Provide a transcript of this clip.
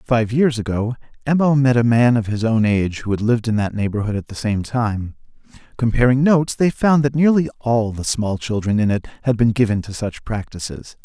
5 years ago, Emo met a man of his own age who had lived in that neighborhood at the same time. Comparing notes, they found that nearly all the small children in it had been given to such practices.